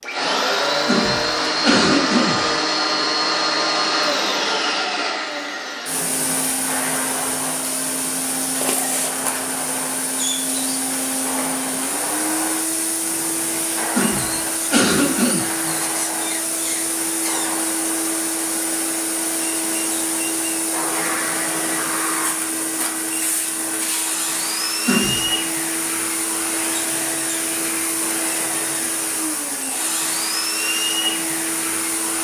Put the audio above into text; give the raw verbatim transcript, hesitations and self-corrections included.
(no speech)